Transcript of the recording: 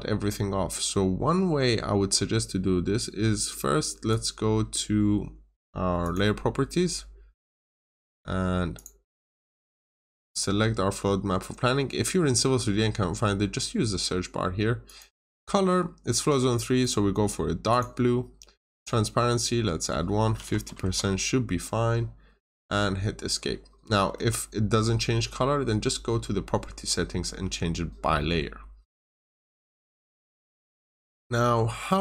everything off. So one way I would suggest to do this is first, let's go to our layer properties and select our flood map for planning. If you're in Civil 3D and can't find it, just use the search bar here. Color, it's flow zone 3, so we go for a dark blue. Transparency, let's add 1, 50% should be fine, and hit escape. Now, if it doesn't change color, then just go to the property settings and change it by layer. Now, how